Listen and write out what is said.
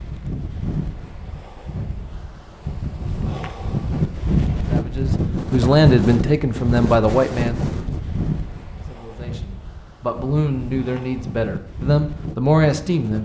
Savages whose land had been taken from them by the white man civilization. But Balloon knew their needs better. To them, the more I esteemed them,